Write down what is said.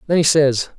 Then he says,